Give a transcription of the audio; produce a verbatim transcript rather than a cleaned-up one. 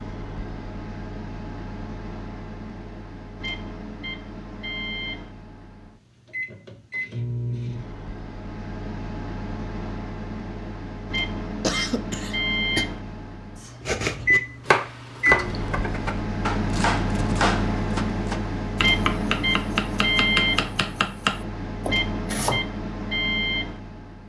(no speech)